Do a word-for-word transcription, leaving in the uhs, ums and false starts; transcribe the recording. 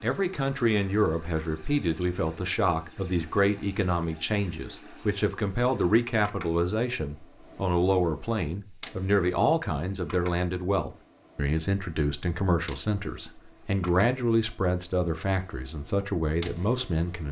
Every country in Europe has repeatedly felt the shock of these great economic changes, which have compelled the recapitalization on a lower plane of nearly all kinds of their landed wealth. It is introduced in commercial centers and gradually spreads to other factories in such a way that most men can